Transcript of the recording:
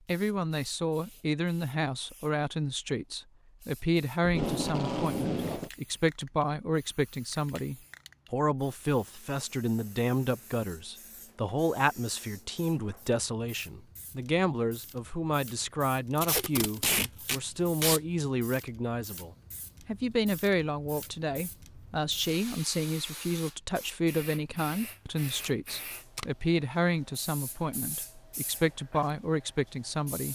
Everyone they saw, either in the house or out in the streets, appeared hurrying to some appointment, expected by or expecting somebody. Horrible filth festered in the dammed-up gutters. The whole atmosphere teemed with desolation. The gamblers, of whom I descried not a few, were still more easily recognizable. "Have you been a very long walk today?" asked she, on seeing his refusal to touch food of any kind. Out in the streets, appeared hurrying to some appointment, expected by or expecting somebody.